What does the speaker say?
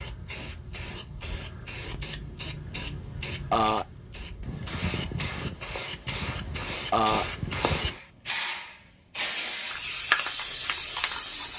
(no speech)